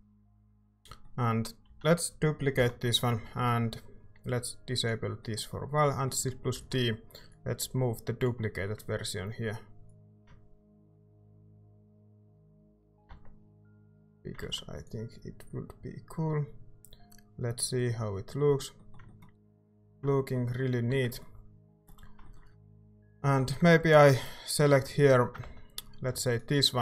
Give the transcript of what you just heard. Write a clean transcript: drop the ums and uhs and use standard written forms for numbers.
And let's duplicate this one and let's disable this for a while, and Shift+D. Let's move the duplicated version here, because I think it would be cool. Let's see how it looks. Looking really neat. And maybe I select here, let's say this one.